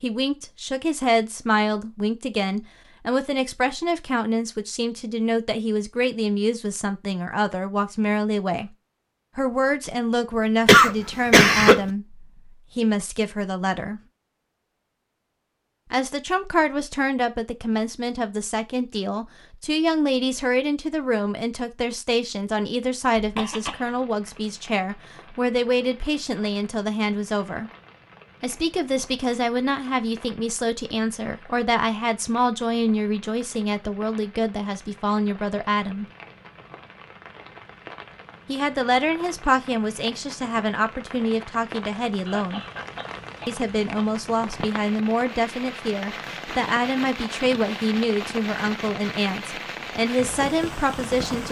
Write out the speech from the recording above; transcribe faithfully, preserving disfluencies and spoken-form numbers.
He winked, shook his head, smiled, winked again, and with an expression of countenance which seemed to denote that he was greatly amused with something or other, walked merrily away. Her words and look were enough to determine Adam. He must give her the letter. As the trump card was turned up at the commencement of the second deal, two young ladies hurried into the room and took their stations on either side of Missus Colonel Wugsby's chair, where they waited patiently until the hand was over. I speak of this because I would not have you think me slow to answer, or that I had small joy in your rejoicing at the worldly good that has befallen your brother Adam. He had the letter in his pocket and was anxious to have an opportunity of talking to Hetty alone. These had been almost lost behind the more definite fear that Adam might betray what he knew to her uncle and aunt, and his sudden proposition to